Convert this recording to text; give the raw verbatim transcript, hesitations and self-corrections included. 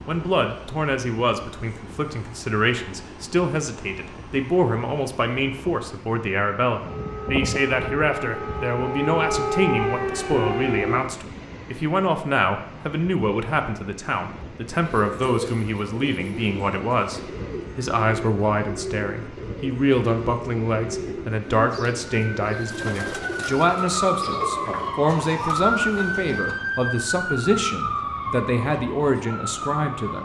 When Blood, torn as he was between conflicting considerations, still hesitated, they bore him almost by main force aboard the Arabella. They say that hereafter there will be no ascertaining what the spoil really amounts to. If he went off now, heaven knew what would happen to the town, the temper of those whom he was leaving being what it was. His eyes were wide and staring. He reeled on buckling legs, and a dark red stain dyed his tunic. Gelatinous substance forms a presumption in favor of the supposition that they had the origin ascribed to them.